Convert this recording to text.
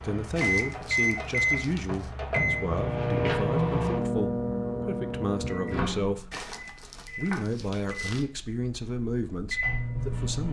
And Nathaniel seemed just as usual, suave, dignified, and thoughtful, perfect master of himself. We know by our own experience of her movements that for some